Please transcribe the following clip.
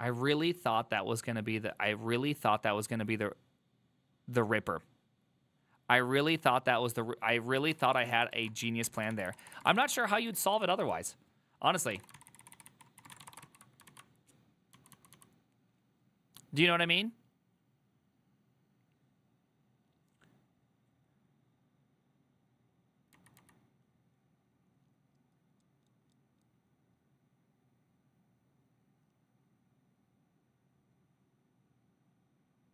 I really thought that was going to be the Ripper. I really thought I had a genius plan there. I'm not sure how you'd solve it otherwise, honestly. Do you know what I mean?